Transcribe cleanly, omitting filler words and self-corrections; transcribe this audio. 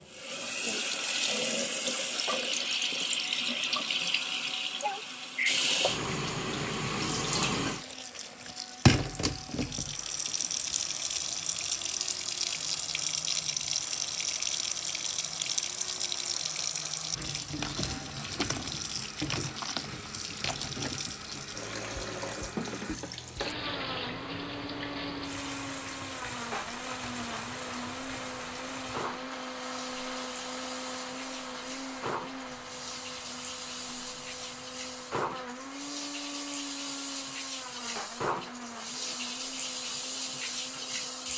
(no speech)